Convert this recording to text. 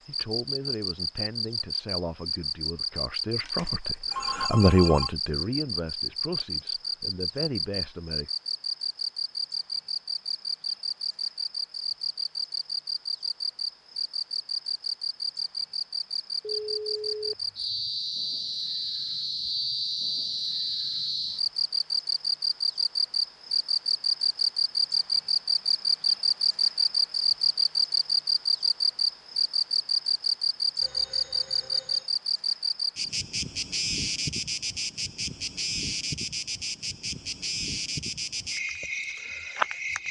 He told me that he was intending to sell off a good deal of the Carstairs property, and that he wanted to reinvest his proceeds in the very best American.